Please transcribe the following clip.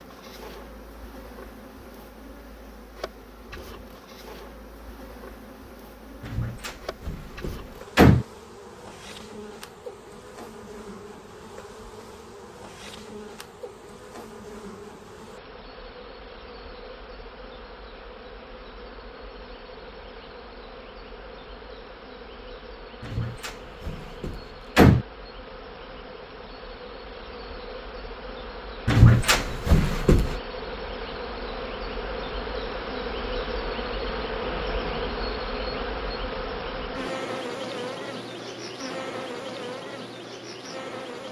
(no speech)